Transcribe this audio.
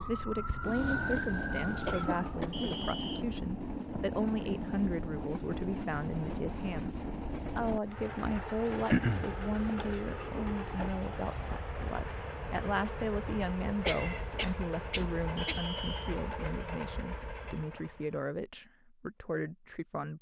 This would explain the circumstance so baffling for the prosecution, that only 800 rubles were to be found in Mitya's hands. Oh, I'd give my whole life for one day only to know about that blood. At last they let the young man go, and he left the room with unconcealed indignation. Dmitri Fyodorovitch, retorted Trifon